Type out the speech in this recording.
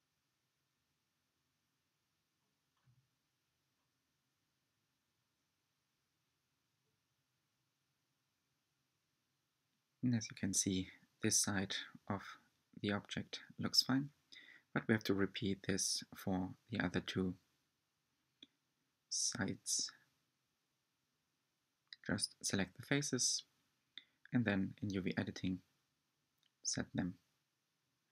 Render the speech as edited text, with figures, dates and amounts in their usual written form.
And as you can see, this side of the object looks fine, but we have to repeat this for the other two sides. Just select the faces and then in UV editing set them